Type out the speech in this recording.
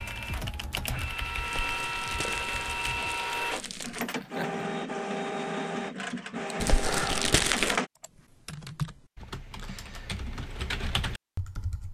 (no speech)